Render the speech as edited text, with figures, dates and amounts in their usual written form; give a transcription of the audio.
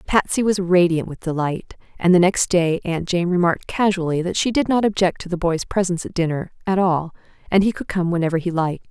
Patsy was radiant with delight, and the next day Aunt Jane remarked casually that she did not object to the boy's presence at dinner at all, and he could come whenever he liked.